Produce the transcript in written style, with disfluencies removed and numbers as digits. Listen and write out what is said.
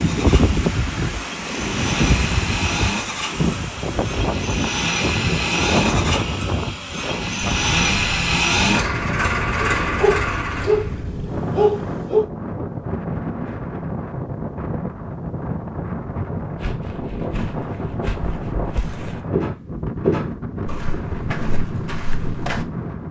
(no speech)